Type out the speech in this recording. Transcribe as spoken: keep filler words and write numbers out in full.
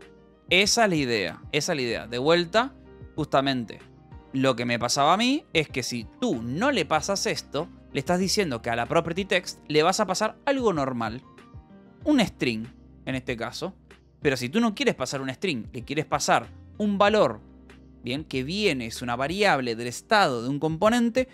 Esa es la idea. Esa es la idea. De vuelta, justamente, lo que me pasaba a mí es que si tú no le pasas esto, le estás diciendo que a la property text le vas a pasar algo normal. Un string, en este caso. Pero si tú no quieres pasar un string, le quieres pasar un valor, bien, que viene, es una variable del estado de un componente,